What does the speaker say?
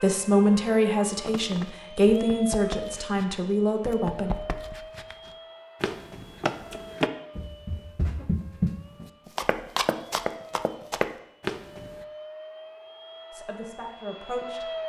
This momentary hesitation gave the insurgents time to reload their weapon. As the spectre approached,